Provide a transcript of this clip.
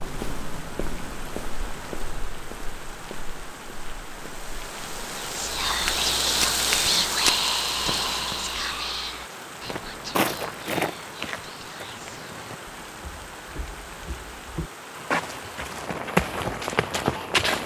(no speech)